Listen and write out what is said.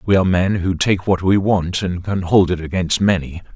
We are men who take what we want and can hold it against many.